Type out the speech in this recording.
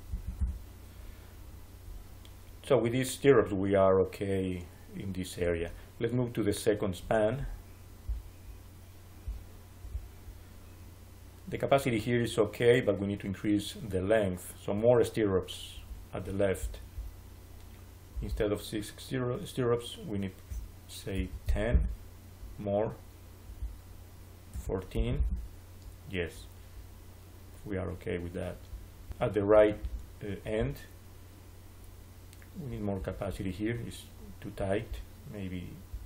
So with these stirrups we are okay in this area. Let's move to the second span. The capacity here is okay, but we need to increase the length, so more stirrups at the left. Instead of 6 stirrups, we need, say, 10 more, 14. Yes, we are okay with that. At the right end, we need more capacity here. It's too tight, maybe